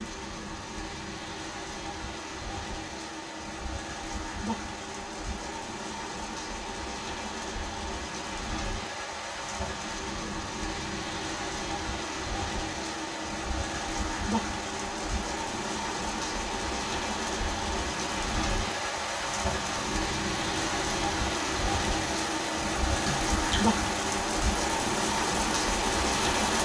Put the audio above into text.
(no speech)